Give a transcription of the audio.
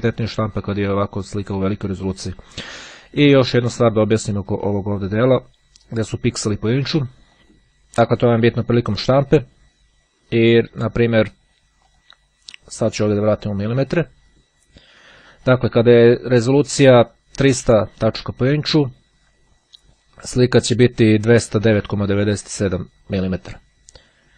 kvalitetnije štampa kad je ovako slika u velikoj rezoluciji. I još jednu stvar da objasnim oko ovog ovdje dela, gdje su pikseli po inču. Dakle, to vam je bitno prilikom štampe. I, na primjer, sad ću ovdje da vratim u milimetre. Dakle, kada je rezolucija 300 tačka po inču, slika će biti 209,97 mm.